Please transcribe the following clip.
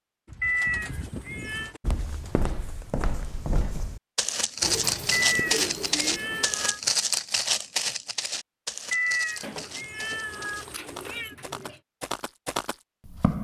(no speech)